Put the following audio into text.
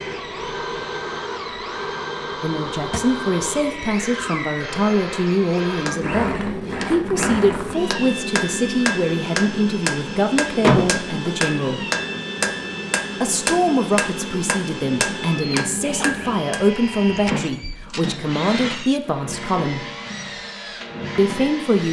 Lord Jackson, for a safe passage from Barataria to New Orleans and back, he proceeded forthwith to the city where he had an interview with Governor Claiborne and the General. A storm of rockets preceded them, and an incessant fire opened from the battery, which commanded the advanced column. Defend for you